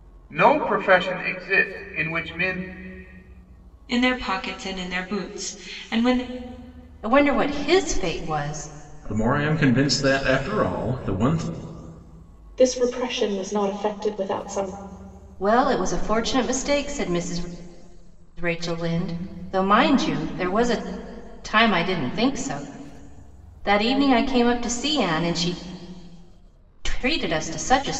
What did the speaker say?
No profession exists in which men... in their pockets and in their boots, and when... I wonder what his fate was. The more I am convinced that, after all, the one... This repression was not effected without some... Well, it was a fortunate mistake, said Mrs. Rachel Lynde. Though, mind you, there was a time I didn't think so. That evening I came up to see Anne, and she treated us to such a